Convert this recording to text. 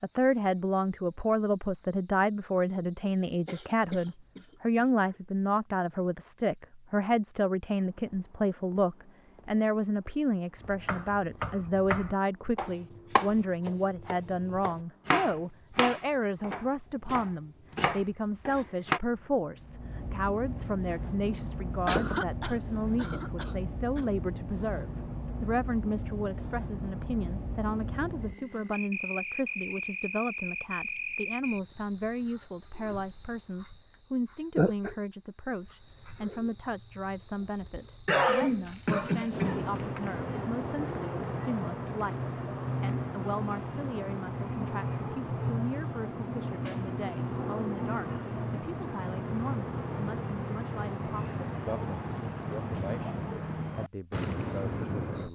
A third head belonged to a poor little puss that had died before it had attained the age of cathood. Her young life had been knocked out of her with a stick. Her head still retained the kitten's playful look, and there was an appealing expression about it, as though it had died quickly, wondering in what it had done wrong. So their errors are thrust upon them. They become selfish perforce, cowards from their tenacious regard of that personal neatness which they so labor to preserve. The Reverend Mr. Wood expresses an opinion that on account of the superabundance of electricity which is developed in the cat, the animal is found very useful to paralyzed persons, who instinctively encourage its approach, and from the touch derive some benefit. The retina, or expansion of the optic nerve, is most sensitive to the stimulus of light. Hence, a well-marked ciliary muscle contracts the pupil to a near vertical fissure during the day, while in the dark, the pupil dilates enormously and lets in as much light as possible. Have they been exposed to